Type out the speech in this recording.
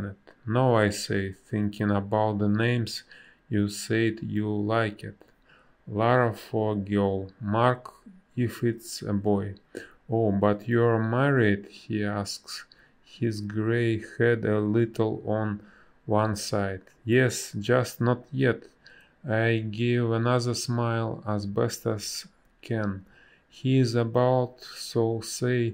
Now I say, thinking about the names you said you like it. Lara for girl, Mark if it's a boy. Oh, but you're married, he asks, his grey head a little on one side. Yes, just not yet. I give another smile as best as can. He is about, so say,